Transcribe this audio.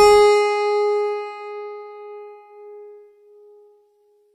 (no speech)